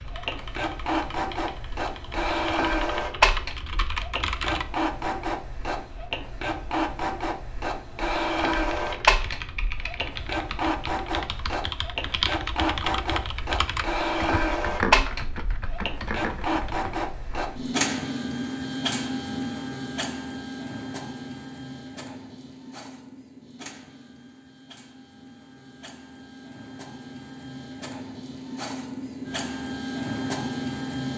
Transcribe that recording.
(no speech)